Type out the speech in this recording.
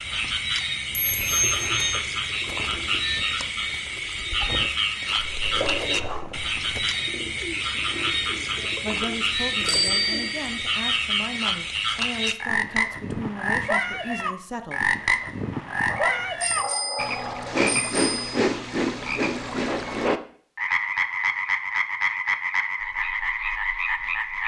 My brothers told me again and again to ask for my money, and I was thought accounts between relations were easily settled.